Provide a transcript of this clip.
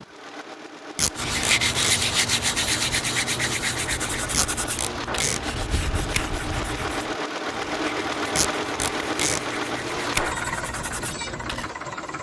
(no speech)